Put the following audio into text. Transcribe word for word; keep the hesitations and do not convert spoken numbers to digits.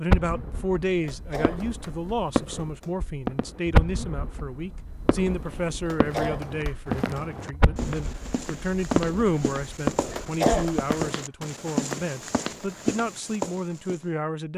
But in about four days, I got used to the loss of so much morphine and stayed on this amount for a week, seeing the professor every other day for hypnotic treatment, and then returned into my room where I spent twenty-two hours of the twenty-four on the bed, but did not sleep more than two or three hours a day.